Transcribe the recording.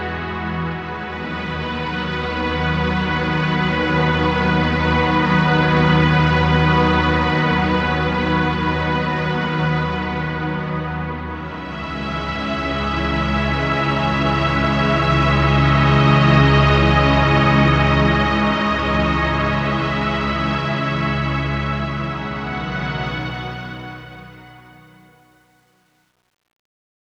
(no speech)